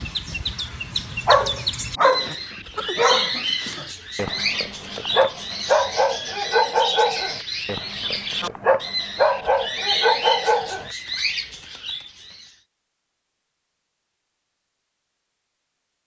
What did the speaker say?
(no speech)